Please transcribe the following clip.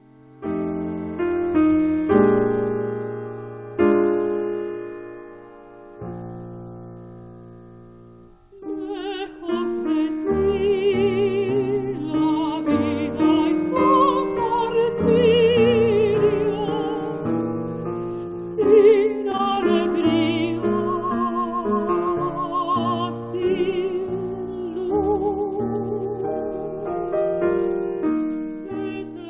(no speech)